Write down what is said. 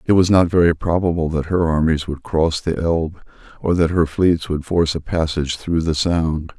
It was not very probable that her armies would cross the Elbe, or that her fleets would force a passage through the Sound.